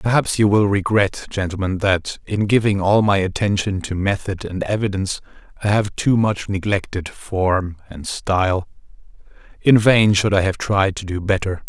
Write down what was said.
Perhaps you will regret, gentlemen, that in giving all my attention to method and evidence, I have too much neglected form and style. In vain should I have tried to do better.